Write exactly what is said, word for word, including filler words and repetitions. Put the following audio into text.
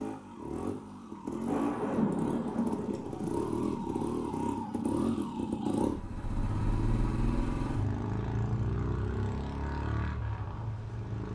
(no speech)